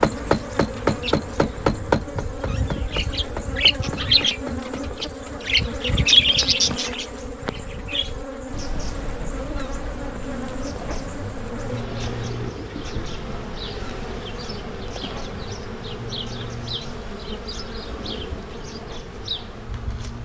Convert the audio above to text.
(no speech)